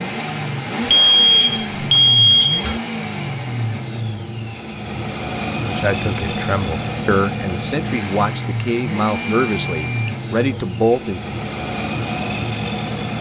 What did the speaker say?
I took a tremble. And the sentries watched the cave mouth nervously, ready to bolt.